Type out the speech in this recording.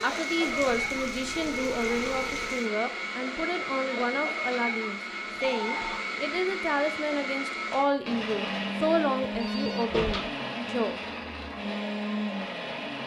After these words, the magician drew a ring of his finger and put it on one of Aladdin's, saying, "It is a talisman against all evil, so long as you obey me, Joe."